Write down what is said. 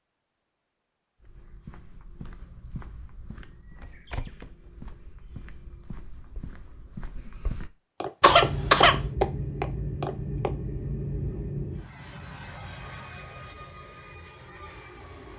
(no speech)